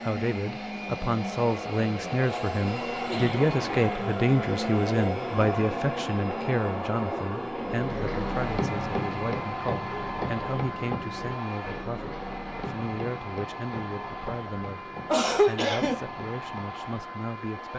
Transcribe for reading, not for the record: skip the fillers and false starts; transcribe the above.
How David, Upon Saul's Laying Snares For Him, Did Yet Escape The Dangers He Was In By The Affection And Care Of Jonathan, And The Contrivances Of His Wife Michal; And How He Came To Samuel The Prophet, The Familiarity Which Henry Would Deprive Them Of, And About The Separation Which Must Now Be Expected.